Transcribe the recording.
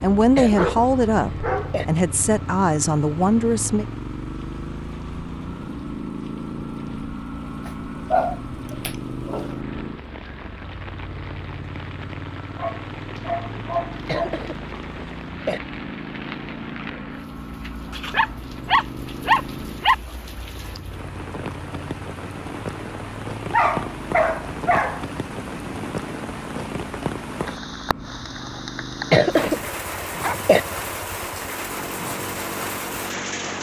And when they had hauled it up and had set eyes on the wondrous